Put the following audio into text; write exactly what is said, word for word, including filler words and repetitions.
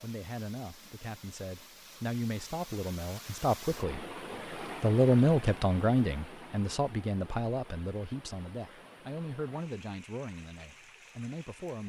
When they had enough, the captain said, "Now you may stop, Little Mill, and stop quickly." The Little Mill kept on grinding, and the salt began to pile up in little heaps on the deck. I only heard one of the giants roaring in the night, and the night before